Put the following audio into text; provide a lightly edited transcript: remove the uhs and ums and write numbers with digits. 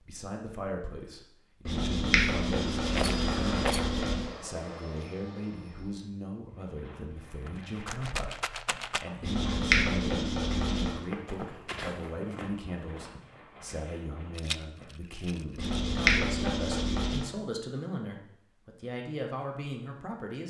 Beside the fireplace, sat a gray-haired lady who was no other than the fairy Jocasta, and in the great book by the light of many candles sat a young man, the king. And sold us to the milliner, with the idea of our being her property as